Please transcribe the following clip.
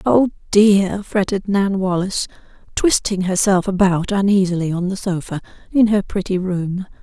"Oh dear," fretted Nan Wallace, twisting herself about uneasily on the sofa in her pretty room.